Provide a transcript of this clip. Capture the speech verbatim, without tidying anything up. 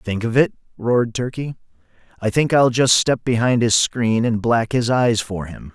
"Think of it?" roared Turkey. "I think I'll just step behind his screen and black his eyes for him."